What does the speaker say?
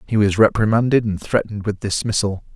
He was reprimanded and threatened with dismissal.